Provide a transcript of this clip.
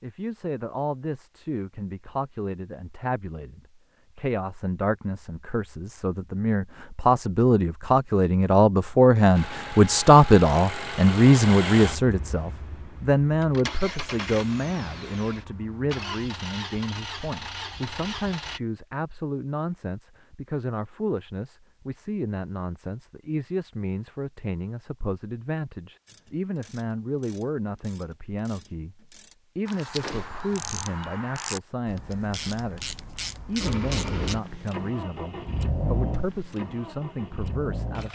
If you say that all this too can be calculated and tabulated, chaos and darkness and curses, so that the mere possibility of calculating it all beforehand would stop it all and reason would reassert itself, then man would purposely go mad in order to be rid of reason and gain his point. We sometimes choose absolute nonsense because in our foolishness we see in that nonsense the easiest means for attaining a supposed advantage. Even if man really were nothing but a piano key, even if this were proved to him by natural science and mathematics, even then he would not become reasonable, but would purposely do something perverse out of